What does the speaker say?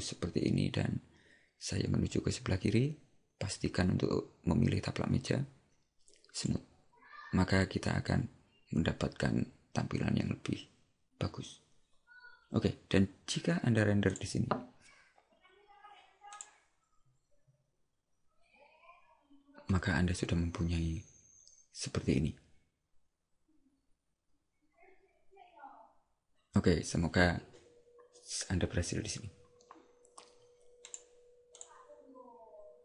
seperti ini dan saya menuju ke sebelah kiri, pastikan untuk memilih taplak meja smooth. Maka kita akan mendapatkan tampilan yang lebih bagus. Oke, dan jika Anda render di sini, maka Anda sudah mempunyai seperti ini. Oke, semoga Anda berhasil di sini.